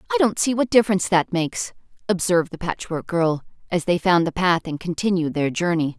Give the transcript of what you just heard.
"I don't see what difference that makes," observed the Patchwork Girl, as they found the path and continued their journey.